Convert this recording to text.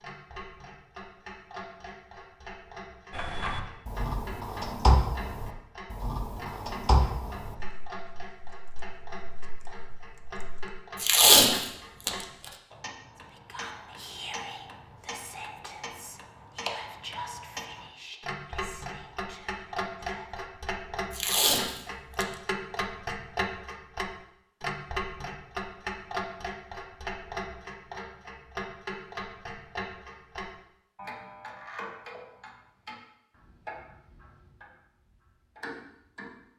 (no speech)